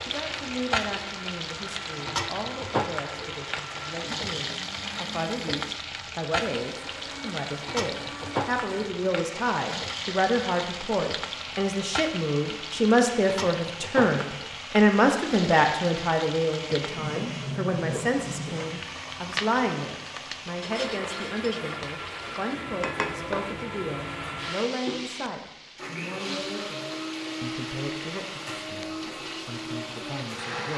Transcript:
Throughout the moonlight afternoon, the history of all the other expeditions of mention is how far they reached, by what age, and why they failed. Happily, the wheel was tied to rather hard to port, and as the ship moved, she must therefore have turned, and I must have been back to untie the wheel in good time, for when my senses came, I was lying there, my head against the underwindow, 1 foot from the spoke of the wheel, no land in sight, and no way looking. And compared to what? When it came to the bonds of the